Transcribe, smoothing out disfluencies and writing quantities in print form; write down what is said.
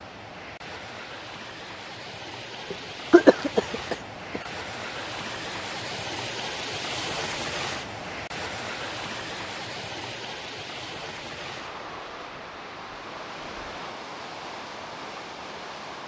(no speech)